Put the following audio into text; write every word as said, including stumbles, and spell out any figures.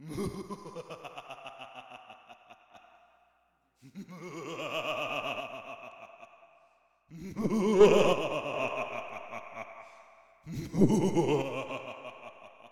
(no speech)